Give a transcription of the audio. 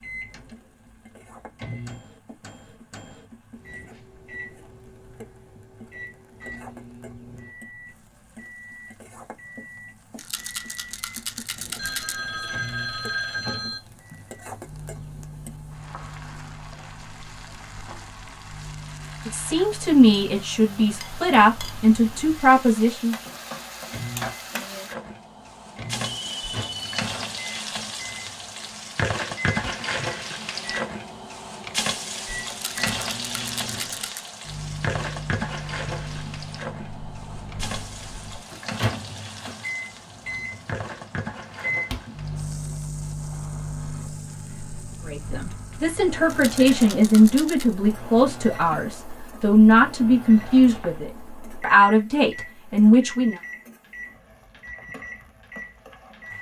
It seems to me it should be split up into two propositions. Break them. This interpretation is indubitably close to ours, though not to be confused with it, out of date, in which we know